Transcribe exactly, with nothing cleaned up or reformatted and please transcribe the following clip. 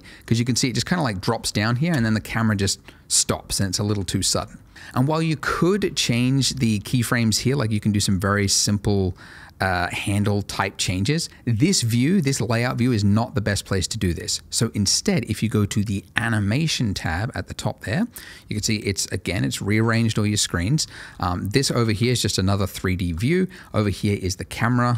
because you can see it just kind of like drops down here and then the camera just stops and it's a little too sudden. And while you could change the keyframes here, like you can do some very simple uh, handle type changes, this view, this layout view is not the best place to do this. So instead, if you go to the animation tab at the top there, you can see it's, again, it's rearranged all your screens. Um, this over here is just another three D view. Over here is the camera